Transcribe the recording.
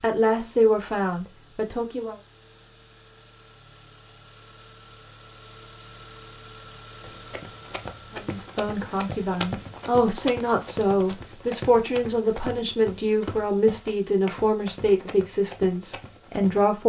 At last they were found, but Tokiwa his own concubine. Oh, say not so. Misfortunes are the punishment due for our misdeeds in a former state of existence, and draw forth